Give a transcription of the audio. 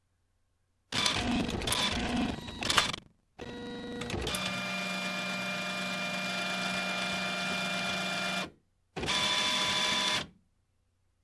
(no speech)